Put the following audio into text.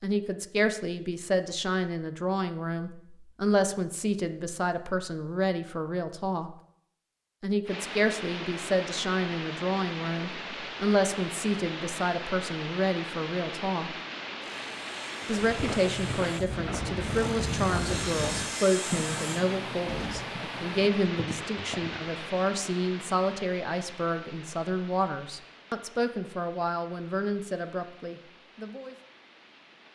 and he could scarcely be said to shine in a drawing-room, unless when seated beside a person ready for real talk. And he could scarcely be said to shine in the drawing-room, unless when seated beside a person ready for real talk. His reputation for indifference to the frivolous charms of girls clothed him with a noble coldness, and gave him the distinction of a far-seeing, solitary iceberg in southern waters. Not spoken for a while, when Vernon said abruptly, "The boy..."